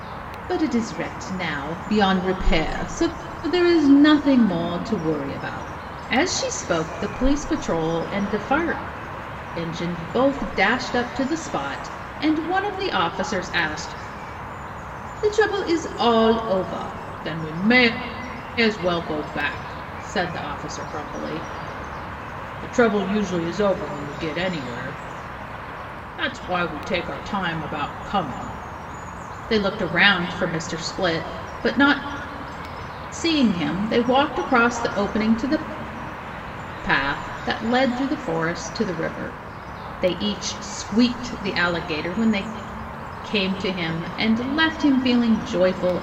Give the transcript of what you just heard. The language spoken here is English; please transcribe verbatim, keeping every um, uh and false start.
But it is wrecked now, beyond repair, so there is nothing more to worry about. As she spoke, the police patrol and the fire engine both dashed up to the spot, and one of the officers asked, "The trouble is all over. Then we may as well go back," said the officer grumpily. "The trouble usually is over when we get anywhere. That's why we take our time about coming." They looked around for Mister Split, but not seeing him, they walked across the opening to the path that led through the forest to the river. They each squeaked the alligator when they came to him and left him feeling joyful